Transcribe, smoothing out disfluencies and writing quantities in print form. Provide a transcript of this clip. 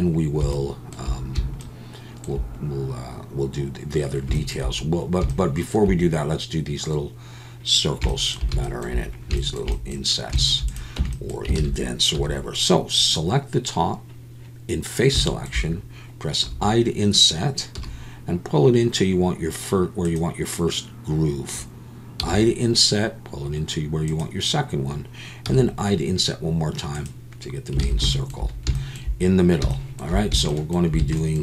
we will we'll do the other details. But before we do that, let's do these little circles that are in it, these little insets or indents or whatever. So select the top in face selection, press I to inset, and pull it into where you want your first groove. I to inset, pull it into where you want your second one, and then I to inset one more time to get the main circle in the middle. All right, so we're going to be doing